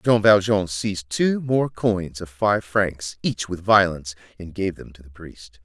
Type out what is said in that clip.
Jean Valjean seized 2 more coins of 5 francs, each with violence, and gave them to the priest.